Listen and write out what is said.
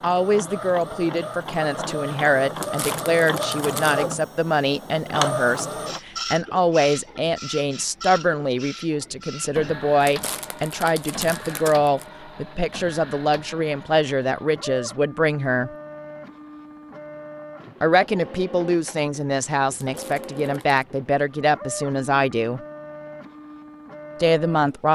Always the girl pleaded for Kenneth to inherit and declared she would not accept the money in Elmhurst. And always Aunt Jane stubbornly refused to consider the boy and tried to tempt the girl with pictures of the luxury and pleasure that riches would bring her. I reckon if people lose things in this house and expect to get them back, they better get up as soon as I do. Day of the month,